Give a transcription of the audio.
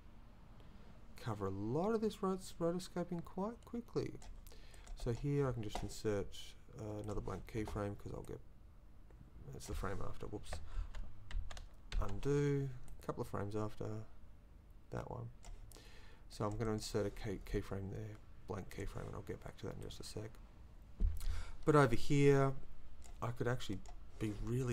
cover a lot of this rotoscoping quite quickly. So here I can just insert another blank keyframe because I'll get, it's the frame after, whoops, undo, a couple of frames after that one. So I'm going to insert a keyframe there, blank keyframe, and I'll get back to that in just a sec. But over here I could actually be really